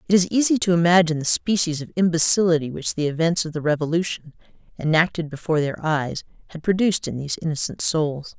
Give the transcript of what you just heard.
It is easy to imagine the species of imbecility which the events of the Revolution, enacted before their eyes, had produced in these innocent souls.